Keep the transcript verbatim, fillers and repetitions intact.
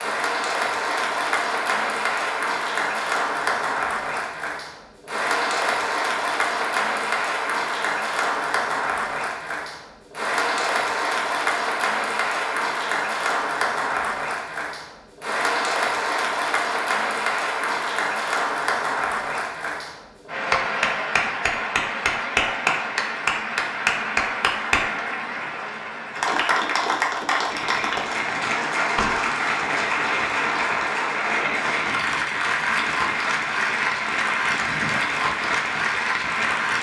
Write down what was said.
(no speech)